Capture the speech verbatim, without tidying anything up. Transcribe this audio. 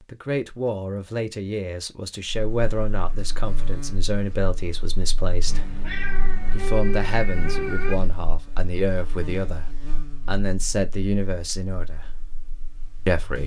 The Great War of later years was to show whether or not this confidence in his own abilities was misplaced. He formed the heavens with one half and the earth with the other, and then set the universe in order. Jeffrey.